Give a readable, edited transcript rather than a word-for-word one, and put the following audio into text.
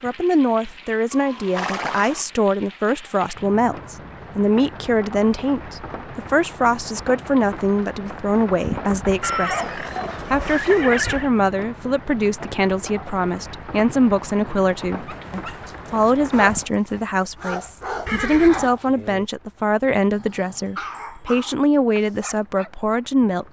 For up in the north there is an idea that the ice stored in the first frost will melt, and the meat cured then taint. The first frost is good for nothing but to be thrown away, as they express it. After a few words to her mother, Philip produced the candles he had promised, and some books and a quill or two, followed his master into the house place, and sitting himself on a bench at the farther end of the dresser, patiently awaited the supper of porridge and milk